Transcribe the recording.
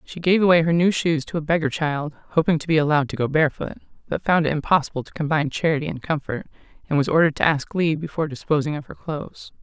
She gave away her new shoes to a beggar child, hoping to be allowed to go barefoot, but found it impossible to combine charity and comfort, and was ordered to ask leave before disposing of her clothes.